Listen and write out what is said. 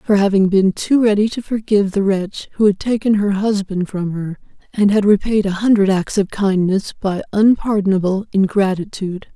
for having been too ready to forgive the wretch who had taken her husband from her, and had repaid 100 acts of kindness by unpardonable ingratitude.